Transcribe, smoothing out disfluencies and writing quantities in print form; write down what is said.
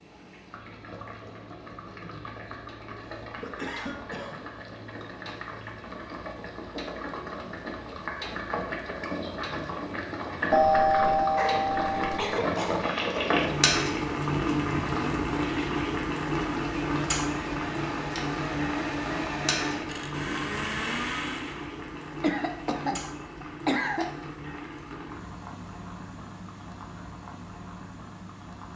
(no speech)